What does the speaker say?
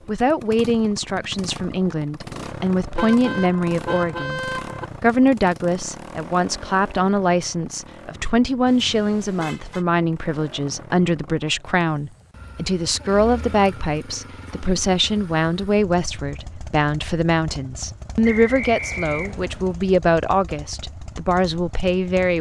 Without waiting instructions from England, and with poignant memory of Oregon, Governor Douglas at once clapped on a license of 21 shillings a month for mining privileges under the British Crown, and to the skirl of the bagpipes, the procession wound away westward, bound for the mountains. When the river gets low, which will be about August, the bars will pay very